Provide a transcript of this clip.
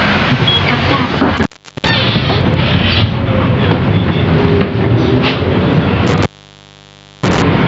(no speech)